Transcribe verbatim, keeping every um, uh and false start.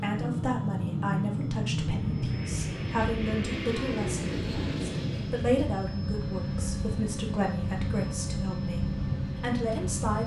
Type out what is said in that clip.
and of that money I never touched penny piece, having learned a bitter lesson in the past, but laid it out in good works, with Mister Glennie and Grace to help me, and let him slide